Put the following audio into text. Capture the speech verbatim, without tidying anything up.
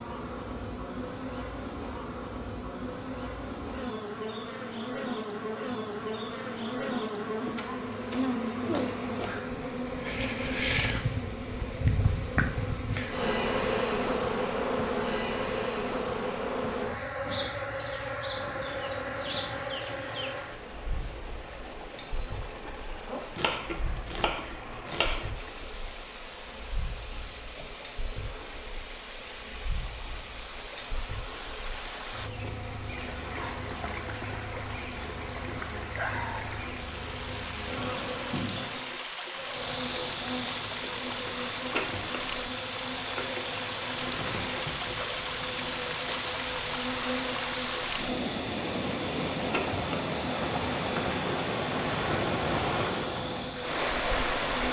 (no speech)